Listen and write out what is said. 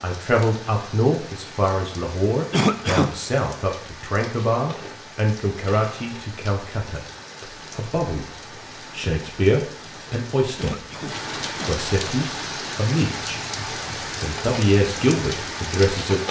I travelled up north as far as Lahore, down south up to Tranquebar, and from Karachi to Calcutta. A bubble, Shakespeare, an oyster, Rossetti, a leech, and W.S. Gilbert addresses it